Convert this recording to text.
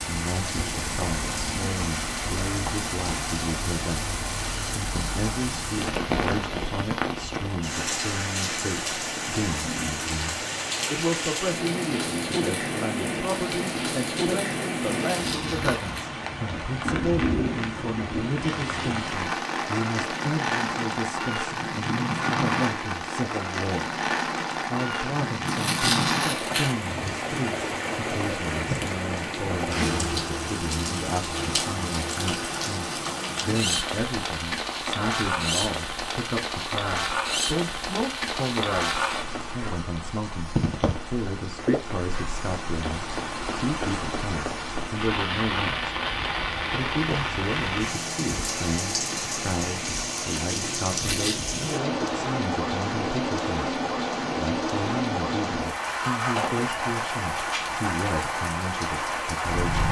message of thought swirling, flares with light as we take up. And from every sphere burst upon it streams of serene fate, dim and dim. It will suppress immediately Udash landed property and Udash the land of the heavens. From principle and from a political standpoint, we must urgently discuss the means of averting civil war. Our province has been shut down in the streets, occasionally standing authorities of the cities and after the silence next street. Then everybody, smokers and all, pick up the car, sold smoke on the right. I went on smoking. Too, the streetcars had stopped running. 2 people passed, and there were no lights. But if we walked away, we could see the trains, crowds, the lights stopped and those electric signs of modern picture films. Like the man in the video, and he goes to a shop. He read and entered it, preparation.